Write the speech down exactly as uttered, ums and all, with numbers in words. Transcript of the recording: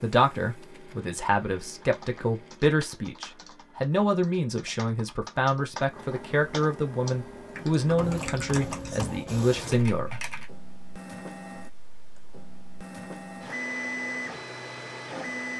The doctor, with his habit of skeptical, bitter speech, had no other means of showing his profound respect for the character of the woman who was known in the country as the English Senora.